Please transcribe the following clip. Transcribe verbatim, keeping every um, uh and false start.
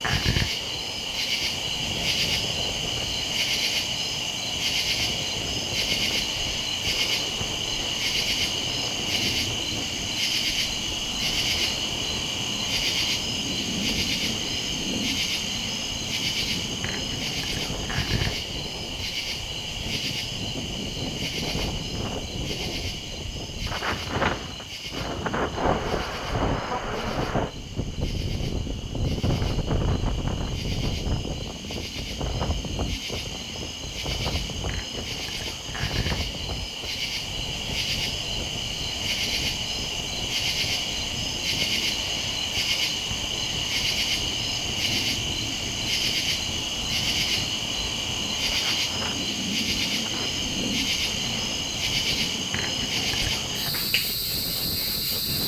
(no speech)